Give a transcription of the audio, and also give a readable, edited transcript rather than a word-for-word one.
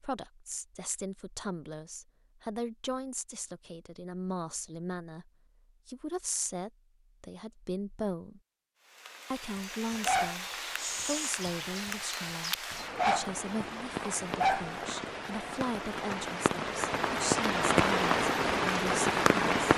Products destined for tumblers had their joints dislocated in a masterly manner. You would have said they had been bone. Viscount Lansdowne owns Leyden in Scotland, which has a magnificent approach and a flight of entrance steps which seems to lead to the place.